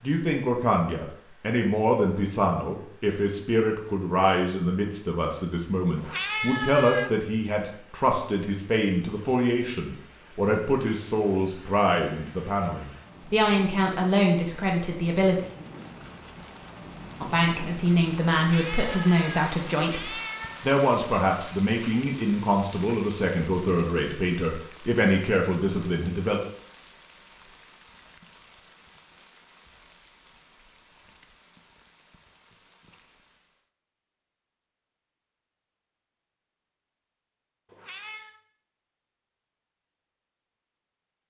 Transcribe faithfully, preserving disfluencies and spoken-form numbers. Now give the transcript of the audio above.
Do you think Orcagna, any more than Pisano, if his spirit could rise in the midst of us at this moment, would tell us that he had trusted his fame to the foliation, or had put his soul's pride into the panelling? The Iron Count alone discredited the ability. Bank, as he named the man who had put his nose out of joint. There was perhaps the making in Constable of a second or third-rate painter, if any careful discipline had developed.